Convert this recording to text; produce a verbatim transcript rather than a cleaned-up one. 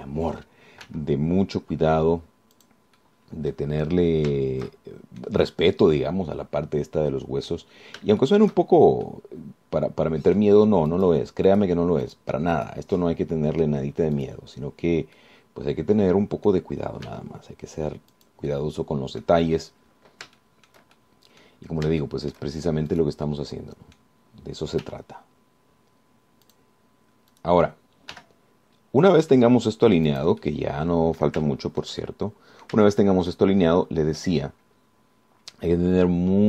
amor, de mucho cuidado, de tenerle respeto, digamos, a la parte esta de los huesos. Y aunque suene un poco para, para meter miedo, no, no lo es. Créame que no lo es, para nada. Esto no hay que tenerle nadita de miedo, sino que pues hay que tener un poco de cuidado nada más. Hay que ser cuidadoso con los detalles. Y como le digo, pues es precisamente lo que estamos haciendo, ¿no? De eso se trata. Ahora, una vez tengamos esto alineado, que ya no falta mucho, por cierto, una vez tengamos esto alineado, le decía, hay que tener muy